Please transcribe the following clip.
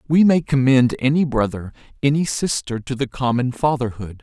we may commend any brother, any sister to the common fatherhood.